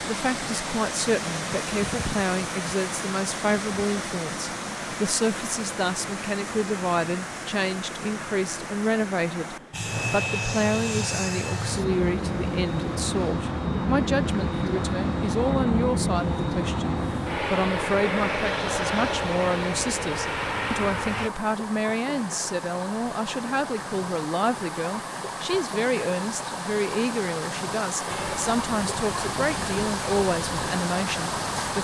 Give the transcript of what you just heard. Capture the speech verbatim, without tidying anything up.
The fact is quite certain that careful ploughing exerts the most favourable influence. The surface is thus mechanically divided, changed, increased and renovated, but the ploughing is only auxiliary to the end sought. My judgment, he returned, is all on your side of the question, but I'm afraid my practice is much more on your sister's. Do I think it a part of Marianne's, said Eleanor. I should hardly call her a lively girl. She is very earnest, very eager in all she does, sometimes talks a great deal and always with animation. The